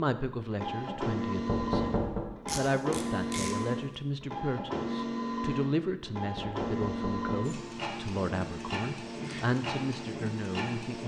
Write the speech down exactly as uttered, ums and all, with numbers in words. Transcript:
My book of letters, twentieth also, that I wrote that day a letter to Mister Burgess, to deliver to Messrs. Biddulph and Co., to Lord Abercorn, and to Mister Ernoult with the